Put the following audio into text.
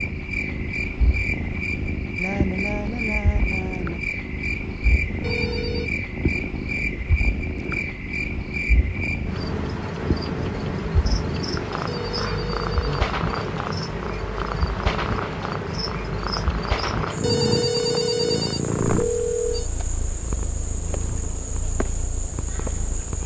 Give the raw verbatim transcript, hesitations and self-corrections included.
La la la la la la la.